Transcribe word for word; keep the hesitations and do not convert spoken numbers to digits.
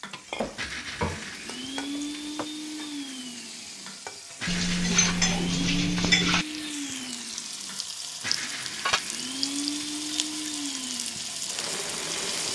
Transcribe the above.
(no speech)